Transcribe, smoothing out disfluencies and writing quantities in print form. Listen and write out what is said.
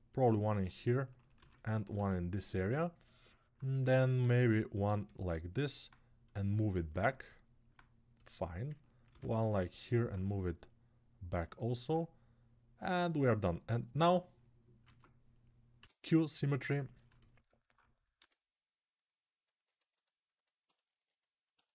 Probably one in here and one in this area. And then maybe one like this and move it back. Fine. One like here and move it back also. And we are done. And now Q symmetry.